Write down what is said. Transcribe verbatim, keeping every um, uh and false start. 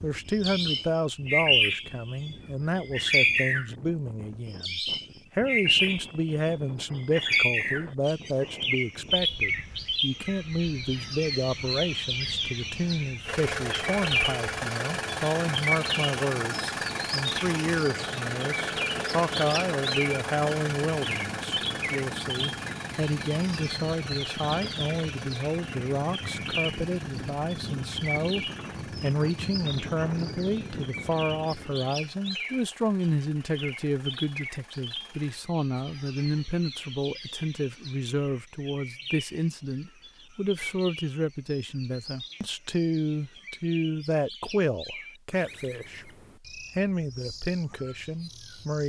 There's two hundred thousand dollars coming, and that will set things booming again. Harry seems to be having some difficulty, but that's to be expected. You can't move these big operations to the tune of Fisher's Hornpipe, you know. Collins, mark my words, in three years from this, Hawkeye will be a howling wilderness. You'll see. Had he gained as high to his height, only to behold the rocks carpeted with ice and snow, and reaching interminably to the far-off horizon? He was strong in his integrity of a good detective, but he saw now that an impenetrable, attentive reserve towards this incident would have served his reputation better. To, to that quill, catfish. Hand me the pincushion, Marie.